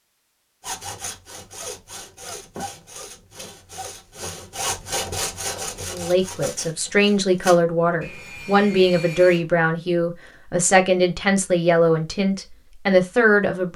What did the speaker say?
Lakelets of strangely colored water, one being of a dirty brown hue, a second intensely yellow in tint, and the third of a